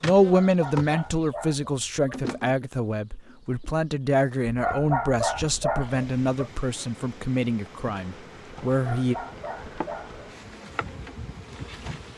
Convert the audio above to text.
No women of the mental or physical strength of Agatha Webb would plant a dagger in her own breast just to prevent another person from committing a crime. Were he